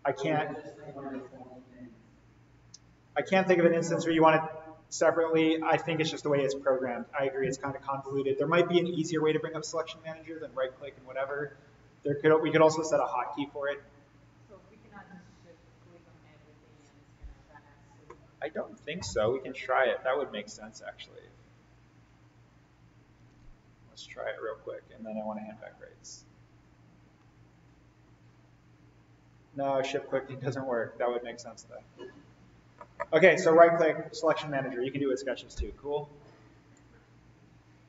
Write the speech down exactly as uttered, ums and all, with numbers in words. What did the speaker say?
I can't, I can't think of an instance where you want it separately. I think it's just the way it's programmed. I agree, it's kind of convoluted. There might be an easier way to bring up Selection Manager than right click and whatever. There could, we could also set a hotkey for it. So we cannot just shift click on everything and that has to... I don't think so. We can try it. That would make sense, actually. Let's try it real quick, and then I want to hand back rates. No, shift clicking doesn't work. That would make sense, though. Okay, so right click, Selection Manager. You can do it with sketches too. Cool.